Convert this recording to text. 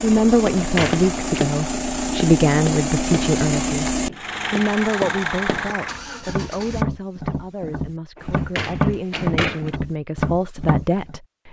Remember what you felt weeks ago, she began with beseeching earnestness. Remember what we both felt, that we owed ourselves to others and must conquer every inclination which could make us false to that debt.